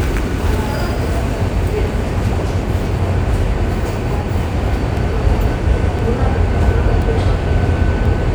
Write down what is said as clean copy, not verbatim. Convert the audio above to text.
(no speech)